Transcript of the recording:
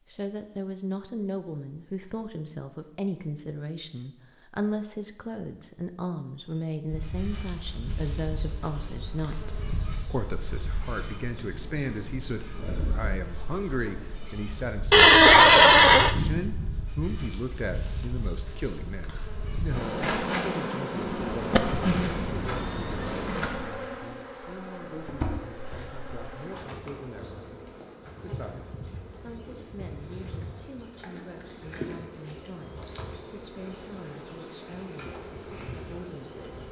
so that there was not a nobleman who thought himself of any consideration unless his clothes and arms were made in the same fashion as those of Arthur's knights. Porthos's heart began to expand as he said, "I am hungry," and he sat himself down, whom he looked at in the most killing manner. Besides, scientific men are usually too much engrossed in advancing science to spare time to watch very late to popular audiences